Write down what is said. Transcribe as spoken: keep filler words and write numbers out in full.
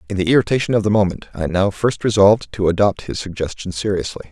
In the irritation of the moment, I now first resolved to adopt his suggestion seriously.